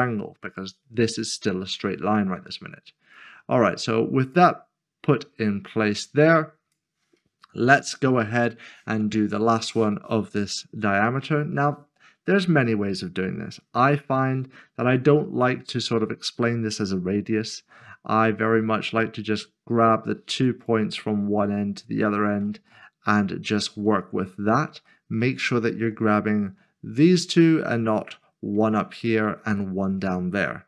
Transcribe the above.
angle because this is still a straight line right this minute. All right, so with that put in place there, let's go ahead and do the last one of this diameter. Now, there's many ways of doing this. I find that I don't like to sort of explain this as a radius. I very much like to just grab the 2 points from one end to the other end and just work with that. Make sure that you're grabbing these two and not one up here and one down there.